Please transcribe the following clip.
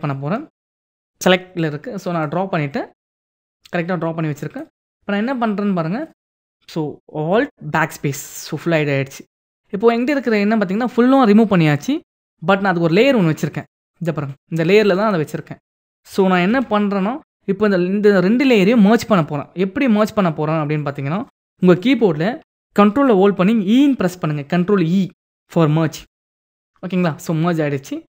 பண்ண போகிறேன். செலக்டில் இருக்குது. ஸோ நான் ட்ரா பண்ணிவிட்டு கரெக்டாக ட்ரா பண்ணி வச்சுருக்கேன். இப்போ நான் என்ன பண்ணுறேன்னு பாருங்கள். So alt back space. So full ஆகிடுச்சு. இப்போது எங்கிட்ட இருக்கிற என்ன பார்த்தீங்கன்னா ஃபுல்லும் ரிமூவ் பண்ணியாச்சு. பட் நான் அதுக்கு ஒரு லேயர் ஒன்று வச்சுருக்கேன். இதை பாருங்கள், இந்த லேயரில் தான் அதை வச்சுருக்கேன். ஸோ நான் என்ன பண்ணுறேன்னா இப்போ இந்த 2 லேயரையும் மர்ஜ் பண்ண போகிறேன். எப்படி மர்ஜ் பண்ண போகிறேன் அப்படின்னு பார்த்தீங்கன்னா உங்கள் கீபோர்டில் கண்ட்ரோலில் ஹோல்ட் பண்ணி ஈன்னு ப்ரெஸ் பண்ணுங்கள். Control E for merge. ஓகேங்களா? ஸோ மர்ஜ் ஆகிடுச்சு.